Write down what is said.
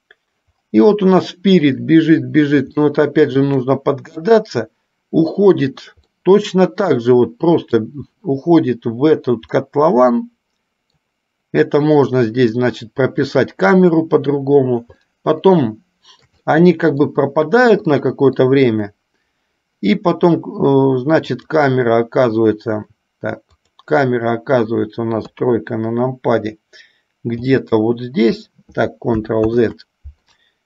И вот у нас спирит бежит. Но вот опять же нужно подгадаться. Уходит точно так же. Вот просто уходит в этот котлован. Это можно здесь, значит, прописать камеру по-другому. Потом они как бы пропадают на какое-то время. И потом, значит, камера оказывается... Так, камера оказывается у нас тройка на нампаде. Где-то вот здесь. Так, Ctrl-Z.